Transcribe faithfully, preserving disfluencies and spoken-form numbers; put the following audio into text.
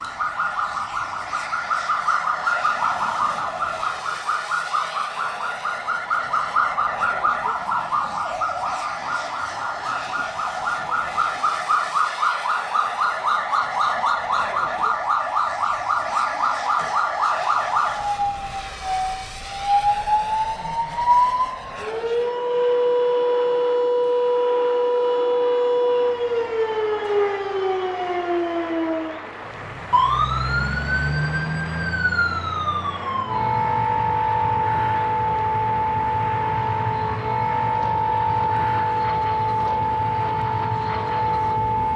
(no speech)